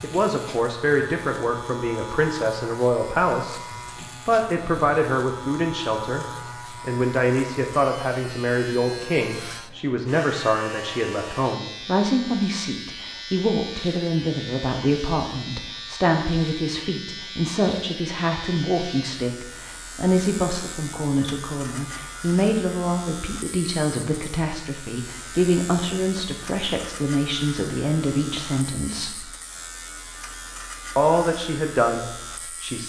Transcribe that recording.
It was, of course, very different work from being a princess in a royal palace, but it provided her with food and shelter, and when Dionysia thought of having to marry the old king, she was never sorry that she had left home. Rising from his seat, he walked hither and thither about the apartment, stamping with his feet in search of his hat and walking stick, and as he bustled from corner to corner, he made Laurent repeat the details of the catastrophe, giving utterance to fresh exclamations at the end of each sentence. All that she had done, she